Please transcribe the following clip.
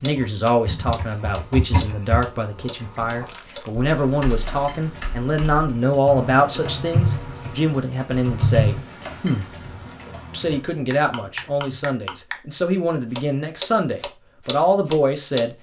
Niggers is always talking about witches in the dark by the kitchen fire, but whenever one was talking and letting on to know all about such things, Jim would happen in and say, said he couldn't get out much, only Sundays, and so he wanted to begin next Sunday. But all the boys said